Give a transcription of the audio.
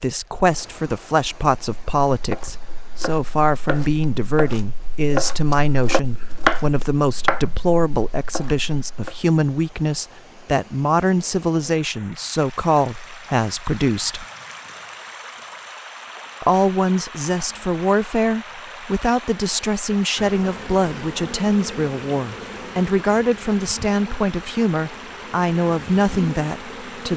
This quest for the fleshpots of politics, so far from being diverting, is, to my notion, one of the most deplorable exhibitions of human weakness that modern civilization, so-called, has produced. All one's zest for warfare, without the distressing shedding of blood which attends real war, and regarded from the standpoint of humor, I know of nothing that,